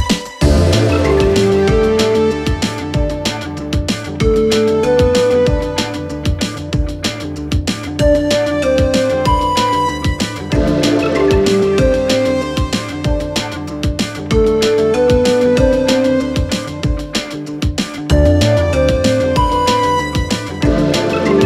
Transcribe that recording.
(no speech)